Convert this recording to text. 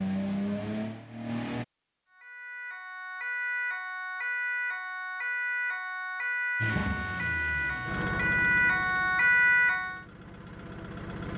(no speech)